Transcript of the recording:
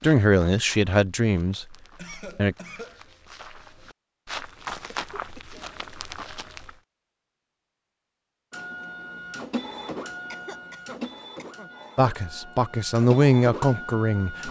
During her illness, she had dreams. Bacchus, Bacchus on the wing, a conquering